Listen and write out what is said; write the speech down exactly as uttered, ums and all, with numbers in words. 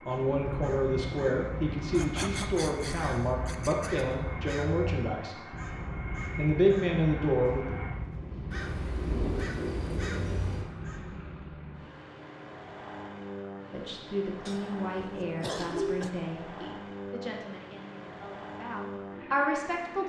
On one corner of the square, he could see the chief store of the town marked Buck Dillon General Merchandise, and the big man in the door through the clean white air that spring day. The gentlemen in the bow. Our respectable